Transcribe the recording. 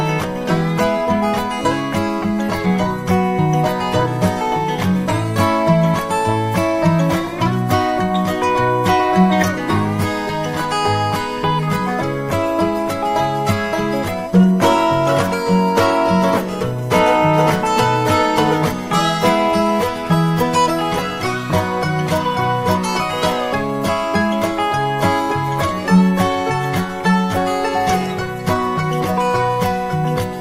(no speech)